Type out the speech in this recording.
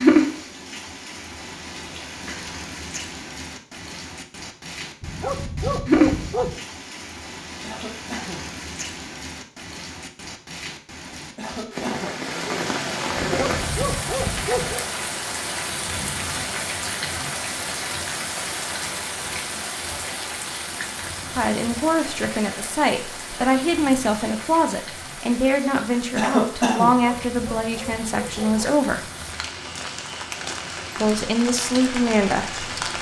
In horror-stricken at the sight, that I hid myself in a closet, and dared not venture out long after the bloody transaction was over. Was in the sleep Amanda,